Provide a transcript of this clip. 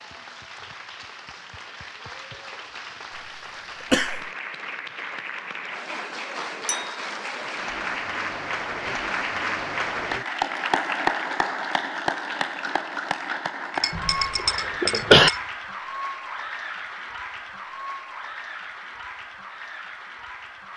(no speech)